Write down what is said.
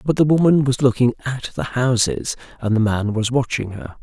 but the woman was looking at the houses and the man was watching her.